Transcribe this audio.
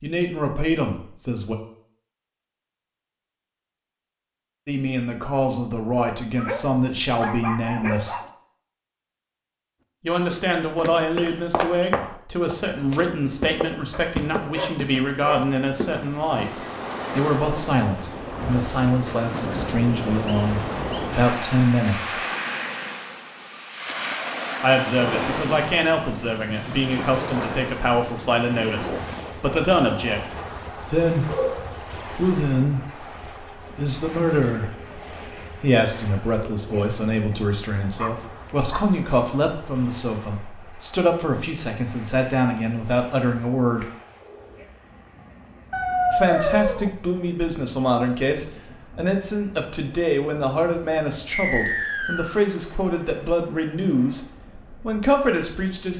You needn't repeat 'em, says Will. See me in the cause of the right against some that shall be nameless. You understand to what I allude, Mr. Wegg? To a certain written statement respecting not wishing to be regarded in a certain light. They were both silent, and the silence lasted strangely long, about 10 minutes. I observe it, because I can't help observing it, being accustomed to take a powerful silent notice. But I don't object. Then, who then is the murderer? He asked in a breathless voice, unable to restrain himself. Raskolnikov leapt from the sofa, stood up for a few seconds, and sat down again without uttering a word. Fantastic, gloomy business, a modern case. An incident of today when the heart of man is troubled, when the phrase is quoted that blood renews, when comfort is preached as